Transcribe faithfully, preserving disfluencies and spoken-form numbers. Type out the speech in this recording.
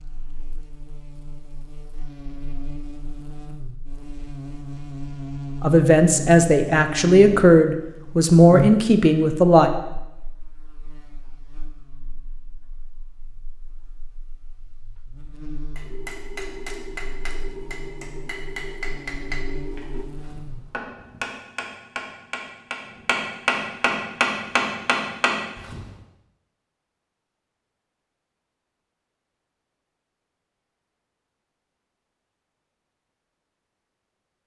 of events as they actually occurred was more in keeping with the lot.